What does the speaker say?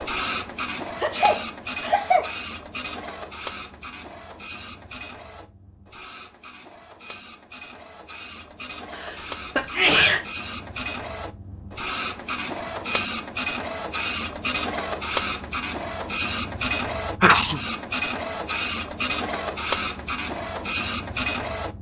(no speech)